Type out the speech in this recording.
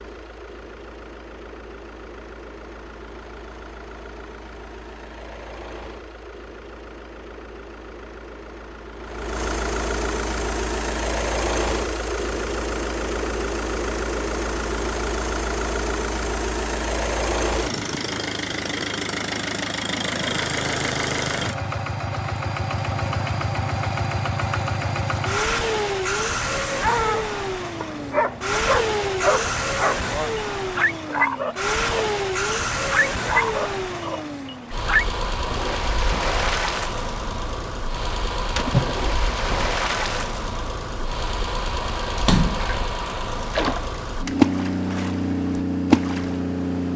(no speech)